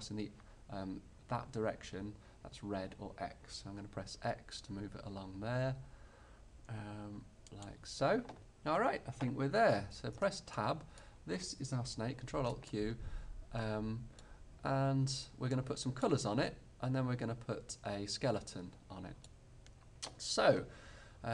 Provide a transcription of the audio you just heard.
in that direction, that's red or X. So I'm going to press X to move it along there, like so. Alright, I think we're there. So press Tab. This is our snake, Control-Alt-Q, and we're going to put some colours on it, and then we're going to put a skeleton on it. So